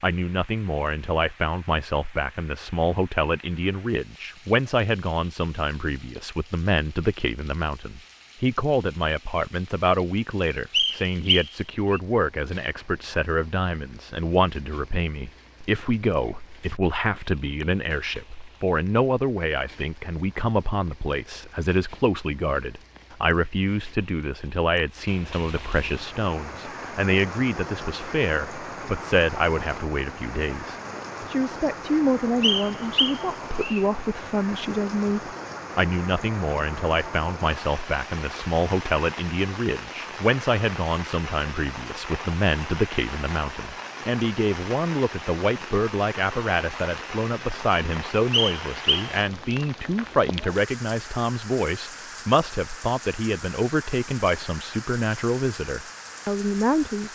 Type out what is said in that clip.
I knew nothing more until I found myself back in the small hotel at Indian Ridge, whence I had gone some time previous with the men to the cave in the mountain. He called at my apartment about a week later, saying he had secured work as an expert setter of diamonds, and wanted to repay me. If we go, it will have to be in an airship, for in no other way, I think, can we come upon the place, as it is closely guarded. I refused to do this until I had seen some of the precious stones, and they agreed that this was fair, but said I would have to wait a few days. She respects you more than anyone, and she would not put you off with fun as she does me. I knew nothing more until I found myself back in the small hotel at Indian Ridge, whence I had gone some time previous with the men to the cave in the mountain. Andy gave one look at the white bird-like apparatus that had flown up beside him so noiselessly, and being too frightened to recognize Tom's voice, must have thought that he had been overtaken by some supernatural visitor. How many mountains